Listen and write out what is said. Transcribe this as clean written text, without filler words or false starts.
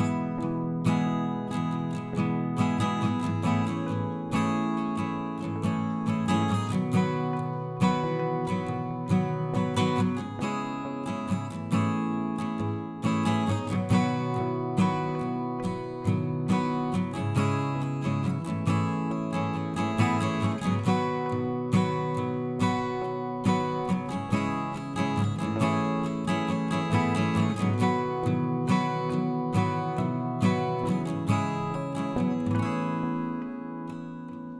(no speech)